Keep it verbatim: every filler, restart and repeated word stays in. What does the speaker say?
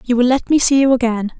You will let me see you again.